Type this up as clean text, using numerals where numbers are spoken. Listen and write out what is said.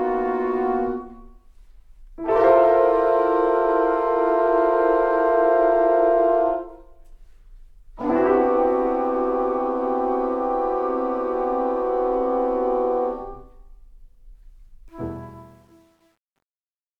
(no speech)